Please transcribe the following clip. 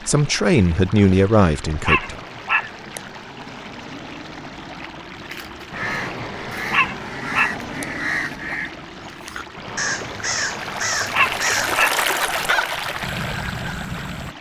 Some train had newly arrived in Copetown.